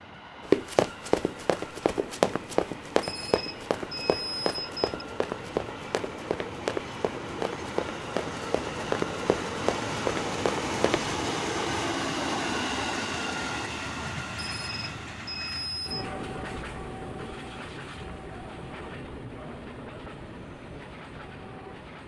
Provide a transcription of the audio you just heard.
(no speech)